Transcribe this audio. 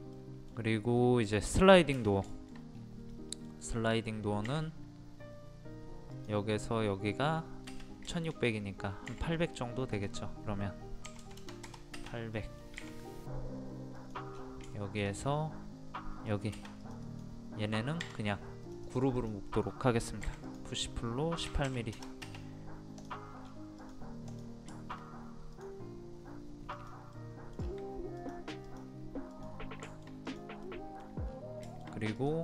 그리고 이제 슬라이딩 도어는 여기서 여기가 1600이니까 한 800 정도 되겠죠. 그러면 800 여기에서 여기 얘네는 그냥 그룹으로 묶도록 하겠습니다. 푸시풀로 18mm 그리고